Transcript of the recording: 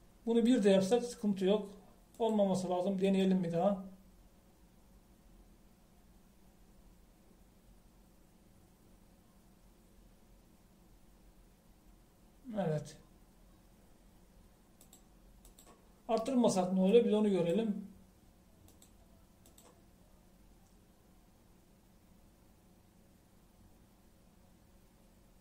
Bunu 1 de yapsak sıkıntı yok. Olmaması lazım. Deneyelim bir daha. Evet. Arttırmasak ne oluyor? Bir onu görelim.